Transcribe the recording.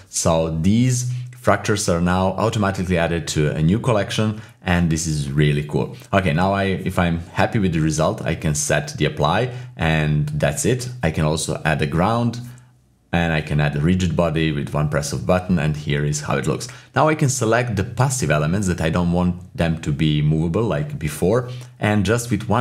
So these fractures are now automatically added to a new collection, and this is really cool. Okay, now if I'm happy with the result, I can set the apply, and that's it. I can also add a ground, and I can add a rigid body with one press of button, and here is how it looks. Now I can select the passive elements that I don't want them to be movable like before, and just with one